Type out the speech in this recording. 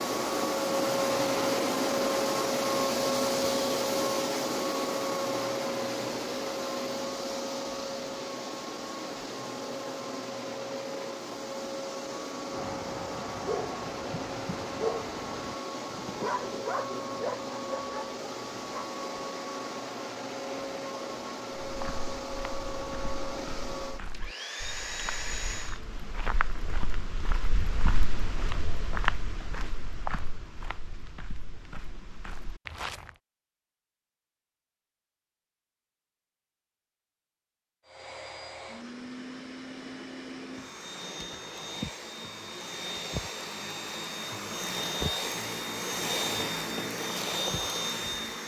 (no speech)